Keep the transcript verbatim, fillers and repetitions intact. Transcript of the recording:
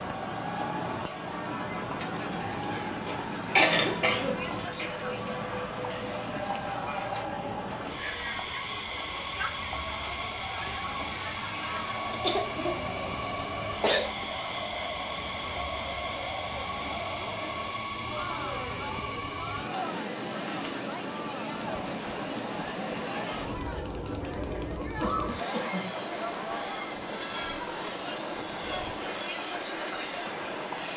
(no speech)